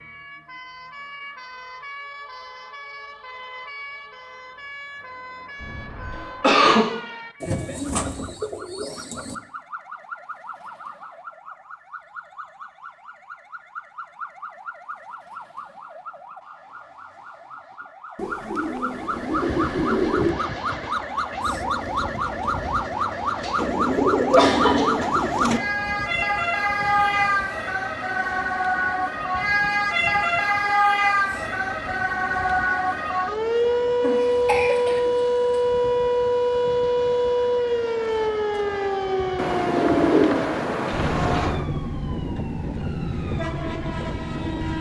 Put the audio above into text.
(no speech)